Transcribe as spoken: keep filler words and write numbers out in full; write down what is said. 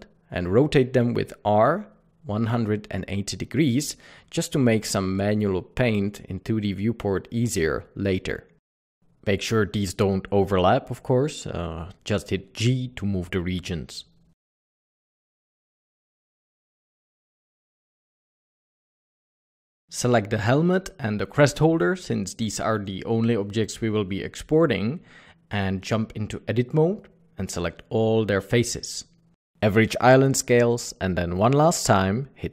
and rotate them with R one hundred eighty degrees just to make some manual paint in two D viewport easier later. Make sure these don't overlap, of course, uh, just hit G to move the regions. Select the helmet and the crest holder, since these are the only objects we will be exporting, and jump into edit mode and select all their faces. Average island scales, and then one last time hit